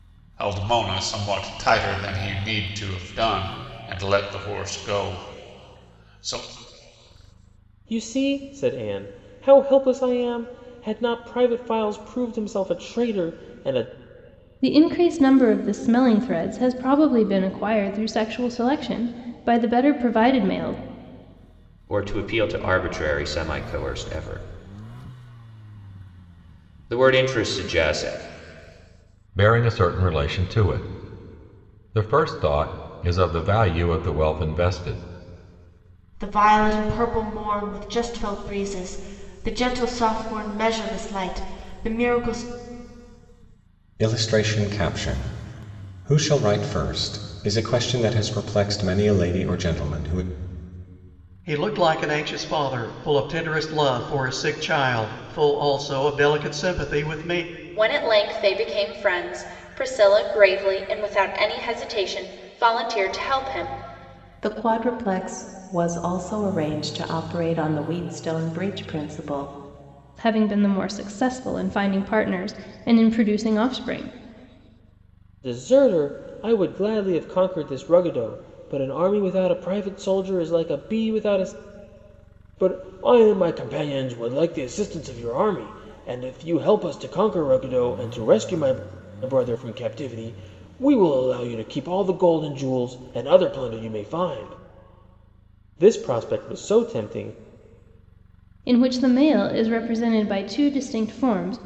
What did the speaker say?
held Mona somewhat tighter than he need to have done, and let the horse go. So "You see," said Anne, "how helpless I am. Had not Private Files proved himself a traitor and a..." The increased number of the smelling threads has probably been acquired through sexual selection by the better provided male, or to appeal to arbitrary, semi-coerced effort. The word interest suggests bearing a certain relation to it. The first thought is of the value of the wealth invested. The violet and purple morn with just felt breezes, the gentle soft-born measureless light, the miracles... Illustration caption. Who shall write first is a question that has perplexed many a lady or gentleman who... He looked like an anxious father, full of tenderest love for his sick child, full also of delicate sympathy with me. When at length they became friends, Priscilla gravely and without any hesitation volunteered to help him. The quadruplex was also arranged to operate on the Wheatstone Bridge principle, having been the more successful in finding partners and in producing offspring. Deserter, I would gladly have conquered this Ruggedo, but an army without a private soldier is like a bee without a... But I and my companions would like the assistance of your army, and if you help us to conquer Ruggedo and to rescue my brother from captivity, we will allow you to keep all the gold and jewels and other plunder you may find. This prospect was so tempting, in which the male is represented by two distinct forms,